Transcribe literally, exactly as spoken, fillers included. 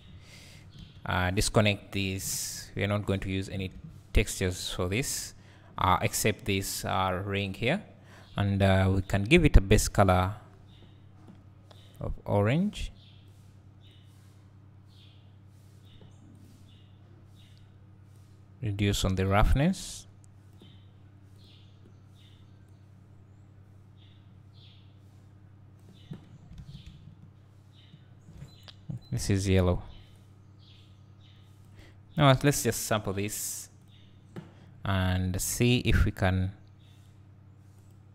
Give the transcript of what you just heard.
uh, disconnect these. We are not going to use any textures for this uh, except this uh, ring here, and uh, we can give it a base color of orange. Reduce on the roughness. This is yellow. Now let's just sample this and see if we can